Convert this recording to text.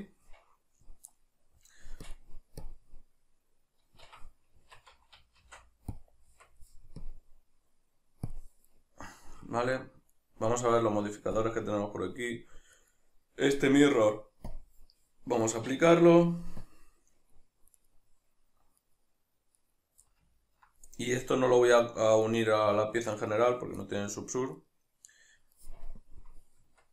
Vale, vamos a ver los modificadores que tenemos por aquí. Este mirror vamos a aplicarlo. Y esto no lo voy a unir a la pieza en general porque no tiene subsur.